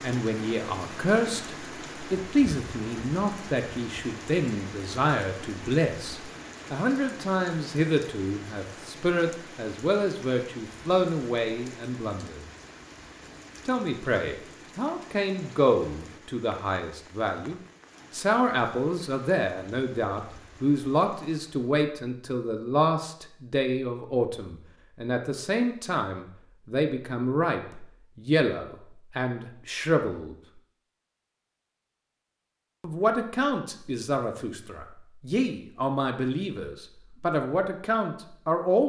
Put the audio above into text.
And when ye are cursed, it pleaseth me not that ye should then desire to bless. 100 times hitherto hath spirit as well as virtue flown away and blundered. Tell me, pray, how came gold to the highest value? Sour apples are there, no doubt, whose lot is to wait until the last day of autumn, and at the same time they become ripe, yellow, and shriveled. Of what account is Zarathustra? Ye are my believers, but of what account are all